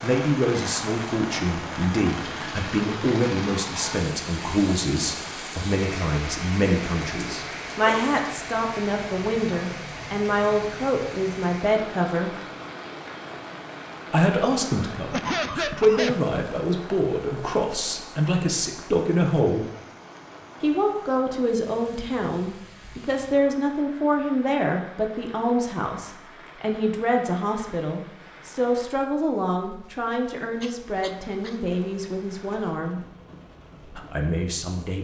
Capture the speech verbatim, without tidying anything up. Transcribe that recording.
Lady Rose's small fortune, indeed, had been already mostly spent on causes of many kinds in many countries. My hat's stopping up the winder, and my old coat is my bed cover. I had asked them to come. When they arrived, I was bored and cross, and like a sick dog in a hole. He won't go to his own town, because there is nothing for him there but the almshouse, and he dreads a hospital, so struggles along, trying to earn his bread tending babies with his one arm. I may some day